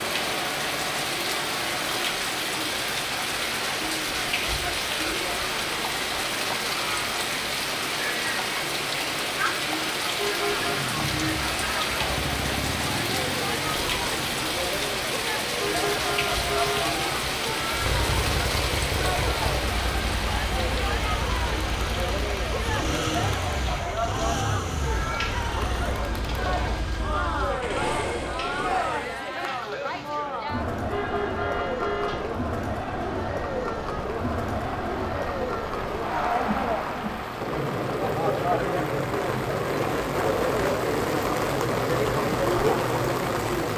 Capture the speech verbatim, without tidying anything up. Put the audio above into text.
(no speech)